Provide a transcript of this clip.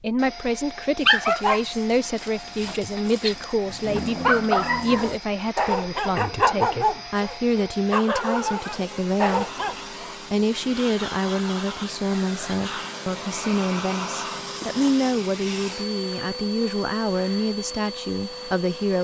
In my present critical situation, no such refuge as a middle course lay before me, even if I had been inclined to take it. I fear that you may entice her to take the veil, and if she did, I would never console myself for a casino in Venice. Let me know whether you will be at the usual hour near the statue of the hero